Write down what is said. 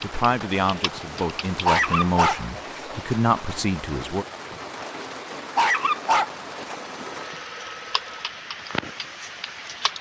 Deprived of the objects of both intellect and emotion, he could not proceed to his work.